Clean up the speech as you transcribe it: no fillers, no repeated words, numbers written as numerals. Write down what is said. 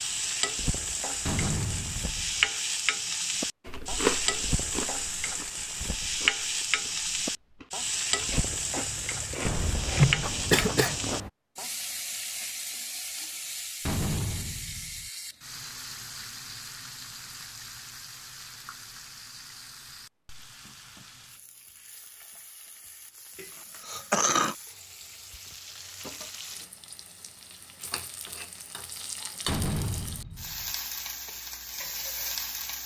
(no speech)